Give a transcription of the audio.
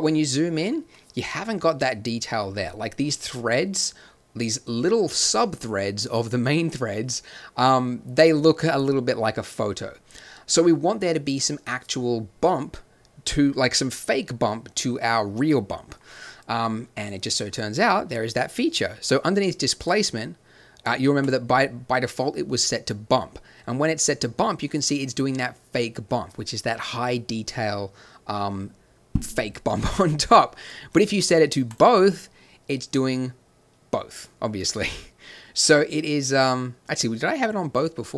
When you zoom in, you haven't got that detail there. Like these threads, these little sub-threads of the main threads, they look a little bit like a photo. So we want there to be some actual bump to, like some fake bump to our real bump. And it just so turns out there is that feature. So underneath displacement, you'll remember that by default it was set to bump. And when it's set to bump, you can see it's doing that fake bump, which is that high detail fake bump on top. But if you set it to both, it's doing both, obviously. So it is, actually, did I have it on both before?